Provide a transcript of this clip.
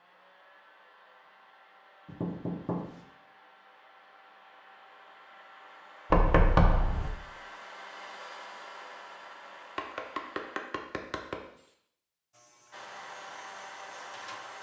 (no speech)